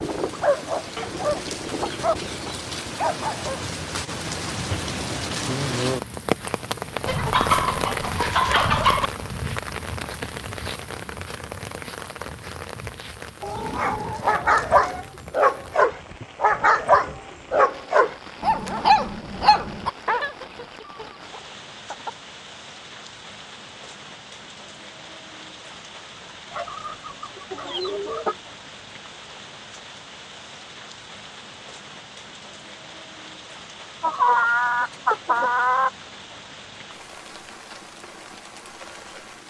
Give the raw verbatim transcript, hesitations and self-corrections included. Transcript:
(no speech)